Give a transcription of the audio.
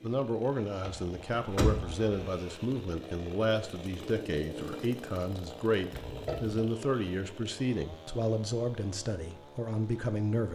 The number organized and the capital represented by this movement in the last of these decades are 8 times as great as in the 30 years preceding. While absorbed in study or on becoming nervous,